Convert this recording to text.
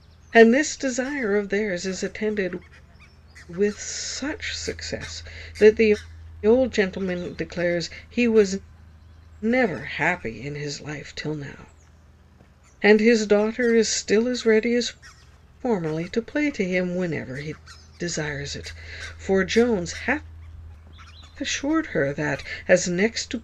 And this desire of theirs is attended with such success, that the old gentleman declares he was never happy in his life till now; and his daughter is still as ready as formerly to play to him whenever he desires it; for Jones hath assured her that, as next to